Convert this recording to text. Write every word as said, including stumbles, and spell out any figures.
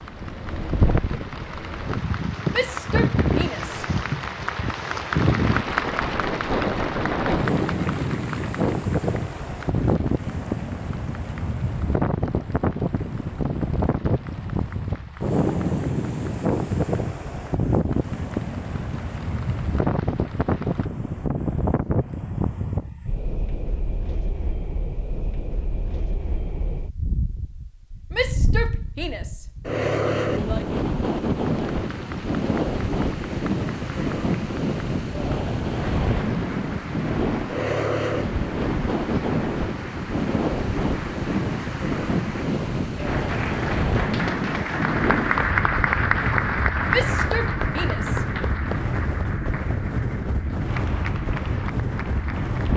Mister Penis. Mister Penis. Mister Penis.